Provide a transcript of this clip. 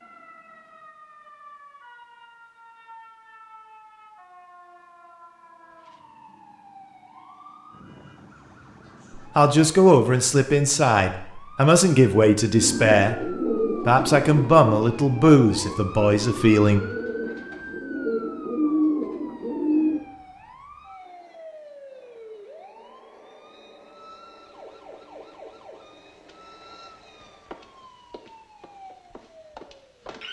I'll just go over and slip inside. I mustn't give way to despair. Perhaps I can bum a little booze if the boys are feeling.